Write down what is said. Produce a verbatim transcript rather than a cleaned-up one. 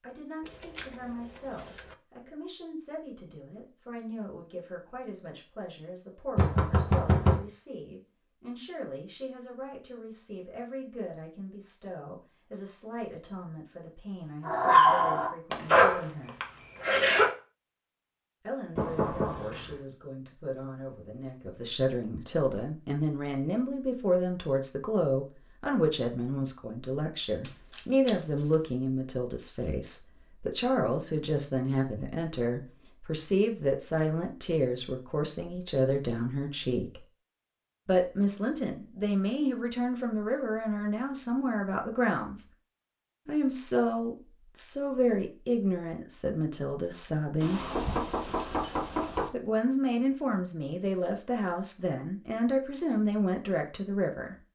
I did not speak to her myself. I commissioned Zevi to do it, for I knew it would give her quite as much pleasure as the poor woman herself would receive, and surely she has a right to receive every good I can bestow as a slight atonement for the pain I have so very frequently given her. Ellen threw the pinafore she was going to put on over the neck of the shuddering Matilda, and then ran nimbly before them towards the globe on which Edmund was going to lecture, neither of them looking in Matilda's face. But Charles, who just then happened to enter, perceived that silent tears were coursing each other down her cheek. "But, Miss Linton, they may have returned from the river and are now somewhere about the grounds." "I am so, so very ignorant," said Matilda, sobbing. "But Gwen's maid informs me they left the house then, and I presume they went direct to the river."